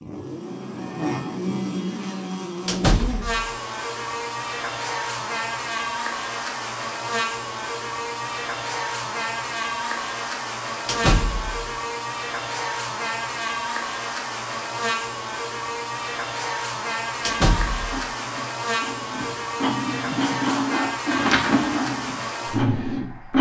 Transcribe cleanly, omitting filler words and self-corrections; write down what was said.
(no speech)